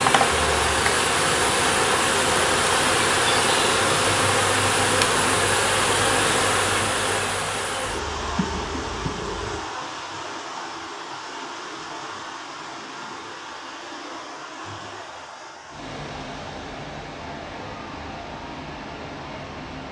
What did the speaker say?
(no speech)